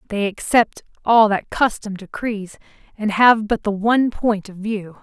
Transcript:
They accept all that custom decrees, and have but the one point of view.